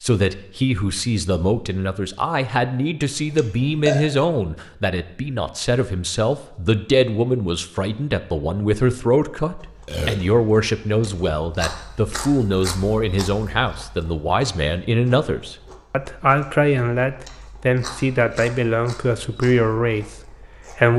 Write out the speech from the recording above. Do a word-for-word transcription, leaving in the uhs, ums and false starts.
so that he who sees the mote in another's eye had need to see the beam in his own, that it be not said of himself, the dead woman was frightened at the one with her throat cut? And your worship knows well that the fool knows more in his own house than the wise man in another's. But I'll try and let them see that I belong to a superior race,